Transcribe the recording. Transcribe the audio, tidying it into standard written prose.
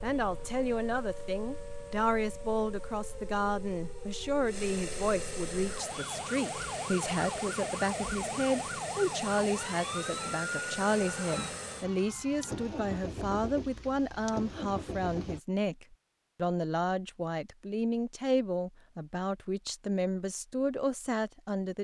And I'll tell you another thing. Darius bawled across the garden. Assuredly his voice would reach the street. His hat was at the back of his head, and Charlie's hat was at the back of Charlie's head. Alicia stood by her father with one arm half round his neck. On the large white gleaming table about which the members stood or sat under the